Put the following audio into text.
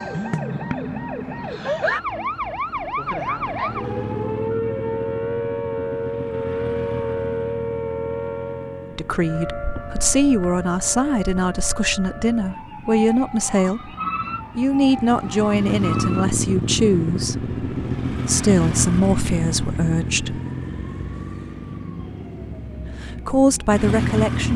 Creed. Could see you were on our side in our discussion at dinner. Were you not, Miss Hale? You need not join in it unless you choose. Still, some more fears were urged, caused by the recollection